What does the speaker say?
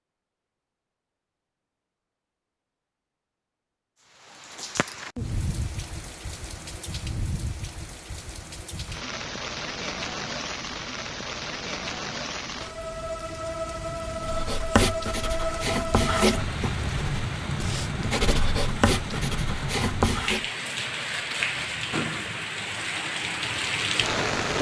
(no speech)